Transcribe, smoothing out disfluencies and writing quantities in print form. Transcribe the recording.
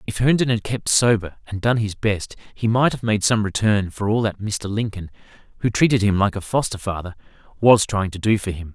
If Herndon had kept sober and done his best, he might have made some return for all that Mr. Lincoln, who treated him like a foster father, was trying to do for him.